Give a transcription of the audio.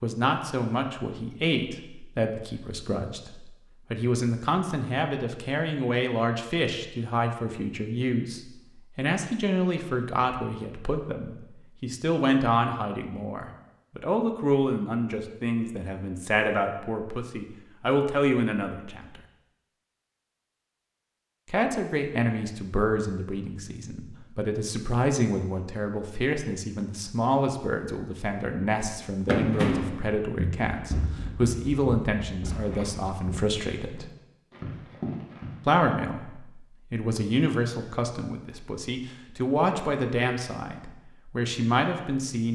was not so much what he ate that the keepers grudged, but he was in the constant habit of carrying away large fish to hide for future use, and as he generally forgot where he had put them, he still went on hiding more. But all the cruel and unjust things that have been said about poor Pussy, I will tell you in another chapter. Cats are great enemies to birds in the breeding season, but it is surprising with what terrible fierceness even the smallest birds will defend their nests from the inroads of predatory cats, whose evil intentions are thus often frustrated. Flour mill. It was a universal custom with this Pussy to watch by the dam side, where she might have been seen